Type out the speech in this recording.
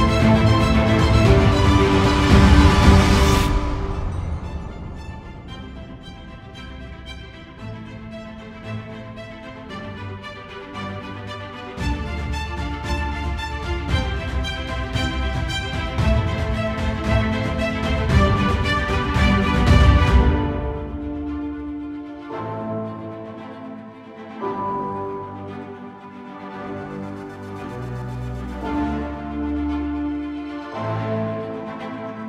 (no speech)